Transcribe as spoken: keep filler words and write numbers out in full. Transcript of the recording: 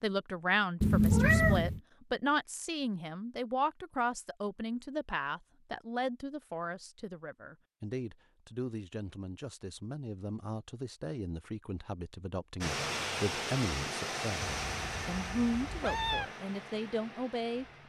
They looked around for Mister Split, but not seeing him, they walked across the opening to the path that led through the forest to the river. Indeed, to do these gentlemen justice, many of them are to this day in the frequent habit of adopting it with eminent success. And whom to vote for, and if they don't obey,